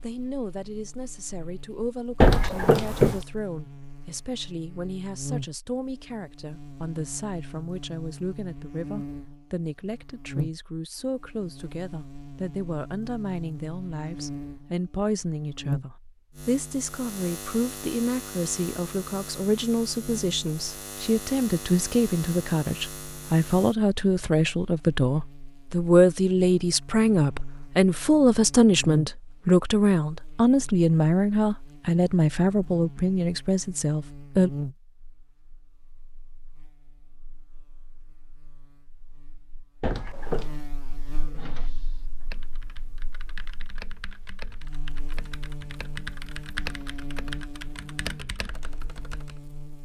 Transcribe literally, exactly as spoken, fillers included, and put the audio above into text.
They know that it is necessary to overlook option the heir to the throne, especially when he has such a stormy character. On the side from which I was looking at the river, the neglected trees grew so close together that they were undermining their own lives and poisoning each other. This discovery proved the inaccuracy of Lecoq's original suppositions. She attempted to escape into the cottage. I followed her to the threshold of the door. The worthy lady sprang up, and full of astonishment, looked around. Honestly admiring her, I let my favorable opinion express itself. Uh,